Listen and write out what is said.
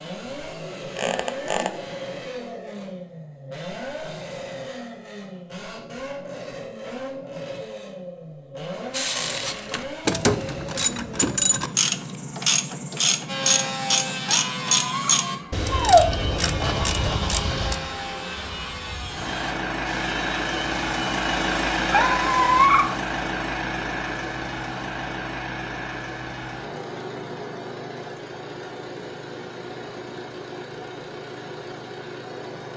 (no speech)